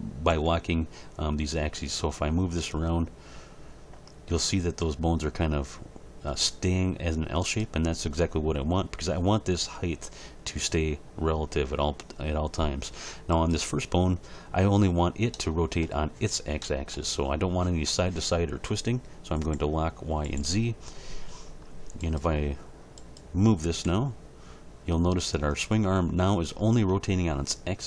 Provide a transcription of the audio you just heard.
by locking these axes. So if I move this around, you'll see that those bones are kind of staying as an L shape, and that's exactly what I want, because I want this height to stay relative at all times. Now on this first bone, I only want it to rotate on its x-axis, so I don't want any side to side or twisting, so I'm going to lock Y and Z. And if I move this now, you'll notice that our swing arm now is only rotating on its x